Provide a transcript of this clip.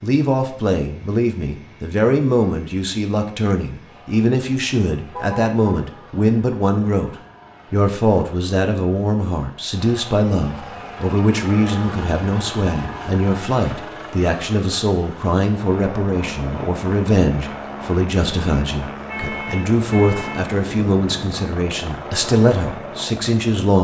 Leave off playing, believe me, the very moment you see luck turning, even if you should, at that moment, win but one groat. Your fault was that of a warm heart, seduced by love, over which reason could have no sway, and your flight, the action of a soul crying for reparation or for revenge, fully justifies you. And drew forth, after a few moments' consideration, a stiletto 6 inches long,